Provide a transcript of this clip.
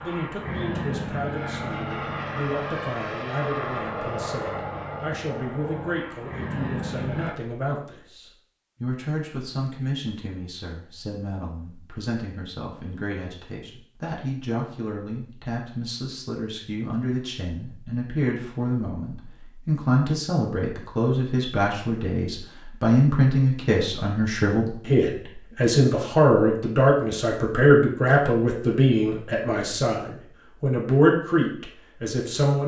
Then he took me into his private study, blew out the fire, lighted a lamp, and said, "I shall be really grateful if you will say nothing about this." "You are charged with some commission to me, sir," said Madeline, presenting herself in great agitation. At that he jocularly tapped Mrs. Sliderskew under the chin, and appeared, for the moment, inclined to celebrate the close of his bachelor days by imprinting a kiss on her shrivelled head, as in the horror of the darkness I prepared to grapple with the being at my side, when a board creaked as if some one